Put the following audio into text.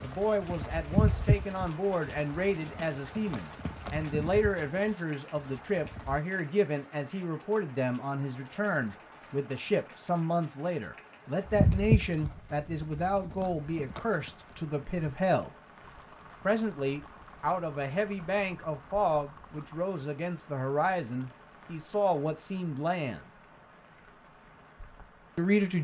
The boy was at once taken on board and rated as a seaman, and the later adventures of the trip are here given as he reported them on his return with the ship some months later. Let that nation that is without gold be accursed to the pit of hell. Presently, out of a heavy bank of fog which rose against the horizon, he saw what seemed land. The reader to